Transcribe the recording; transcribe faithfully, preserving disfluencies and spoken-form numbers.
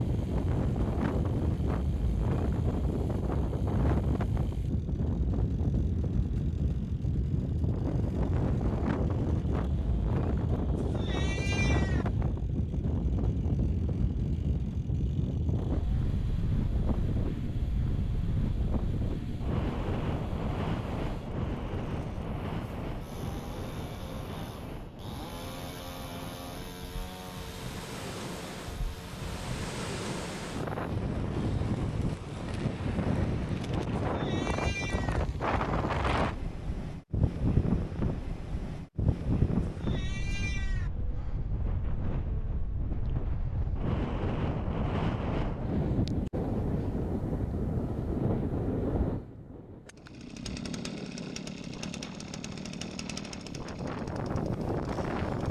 (no speech)